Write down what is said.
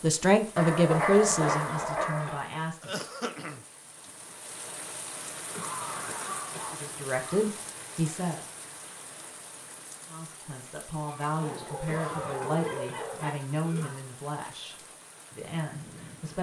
The strength of a given criticism is determined by asking. It is directed, he said. The consequence that Paul values comparatively lightly, having known him in the flesh. The end.